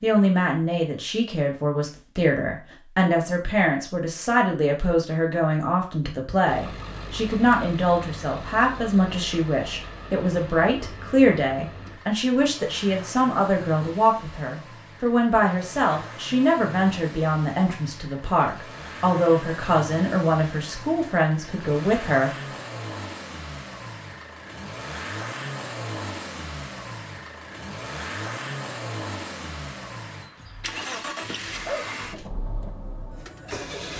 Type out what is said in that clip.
The only matinée that she cared for was the theatre, and as her parents were decidedly opposed to her going often to the play, she could not indulge herself half as much as she wished. It was a bright, clear day, and she wished that she had some other girl to walk with her, for when by herself she never ventured beyond the entrance to the park, although if her cousin or one of her school friends could go with her.